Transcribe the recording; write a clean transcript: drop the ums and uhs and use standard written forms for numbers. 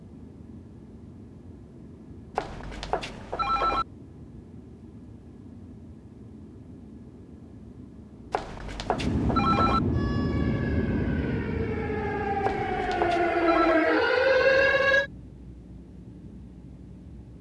(no speech)